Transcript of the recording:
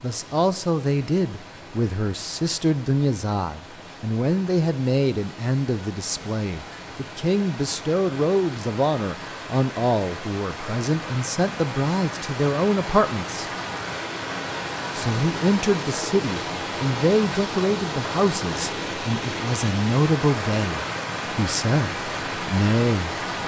Thus also they did with her sister Dunyazad. And when they had made an end of the display, the king bestowed robes of honor on all who were present, and sent the brides to their own apartments. So he entered the city, and they decorated the houses, and it was a notable day. He said, "Nay,